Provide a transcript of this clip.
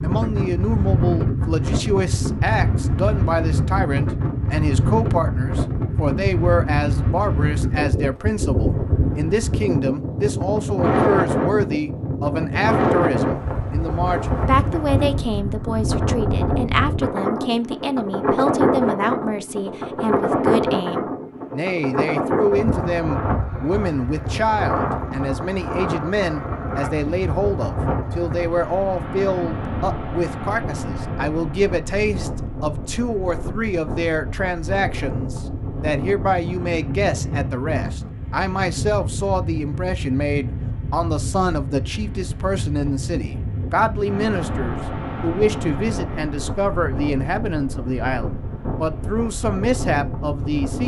Among the innumerable flagitious acts done by this tyrant and his co-partners, for they were as barbarous as their principal, in this kingdom, this also occurs worthy of an aphorism in the margin. Back the way they came, the boys retreated, and after them came the enemy, pelting them without mercy and with good aim. Nay, they threw into them women with child, and as many aged men as they laid hold of, till they were all filled up with carcasses. I will give a taste of 2 or 3 of their transactions, that hereby you may guess at the rest. I myself saw the impression made on the son of the chiefest person in the city. Godly ministers who wished to visit and discover the inhabitants of the island, but through some mishap of the sea